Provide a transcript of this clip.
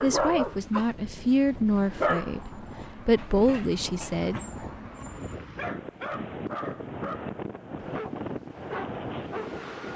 His wife was not afeard nor afraid, But boldly she said,